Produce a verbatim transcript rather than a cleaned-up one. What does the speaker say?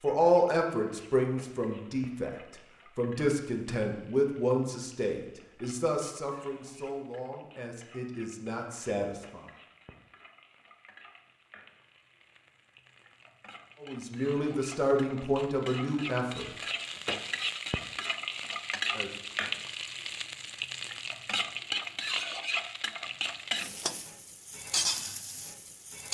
For all effort springs from defect, from discontent with one's estate, is thus suffering so long as it is not satisfied. Is merely the starting point of a new effort.